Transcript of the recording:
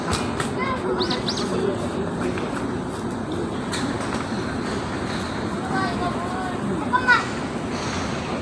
(no speech)